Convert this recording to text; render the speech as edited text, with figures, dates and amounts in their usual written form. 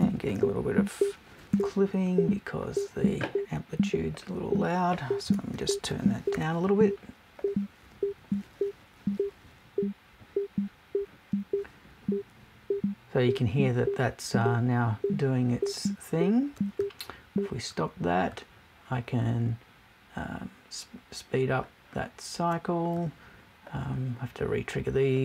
And getting a little bit of clipping because the amplitude's a little loud, so let me just turn that down a little bit. So you can hear that that's now doing its thing. If we stop that, I can speed up that cycle. I have to re-trigger these.